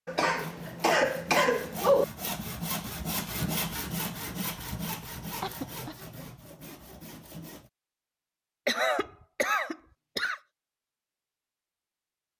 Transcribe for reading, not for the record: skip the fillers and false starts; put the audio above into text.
(no speech)